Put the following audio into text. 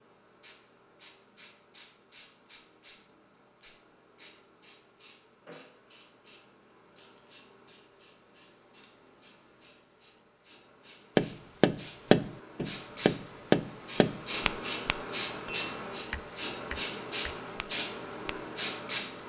(no speech)